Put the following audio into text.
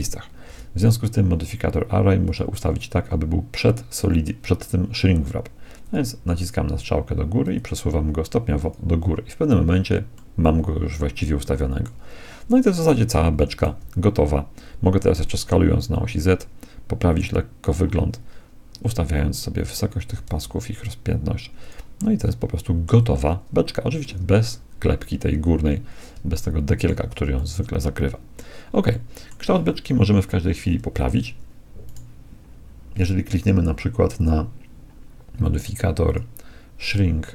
listach. W związku z tym modyfikator Array muszę ustawić tak, aby był przed tym shrink wrap. No więc naciskam na strzałkę do góry i przesuwam go stopniowo do góry. I w pewnym momencie mam go już właściwie ustawionego. No i to w zasadzie cała beczka gotowa. Mogę teraz jeszcze skalując na osi Z poprawić lekko wygląd, ustawiając sobie wysokość tych pasków, ich rozpiętność. No i to jest po prostu gotowa beczka. Oczywiście bez klepki tej górnej, bez tego dekielka, który ją zwykle zakrywa. Ok, kształt beczki możemy w każdej chwili poprawić. Jeżeli klikniemy na przykład na modyfikator Shrink